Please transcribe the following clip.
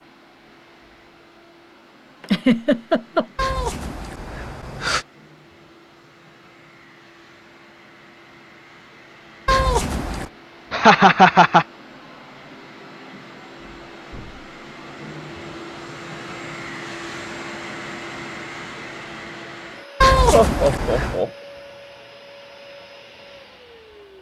(no speech)